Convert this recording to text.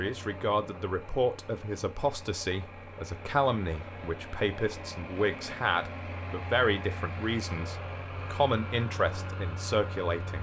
regarded the report of his apostasy as a calumny which Papists and Whigs had, for very different reasons, a common interest in circulating.